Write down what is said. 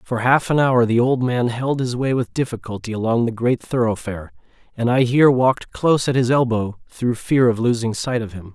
For half an hour the old man held his way with difficulty along the great thoroughfare, and I here walked close at his elbow through fear of losing sight of him.